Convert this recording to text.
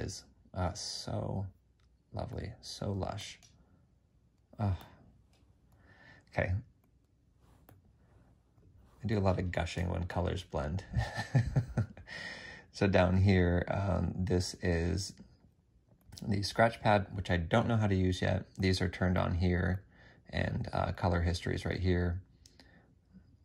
is so lovely, so lush. Okay. I do a lot of gushing when colors blend. So down here, this is the scratch pad, which I don't know how to use yet. These are turned on here, and color history is right here.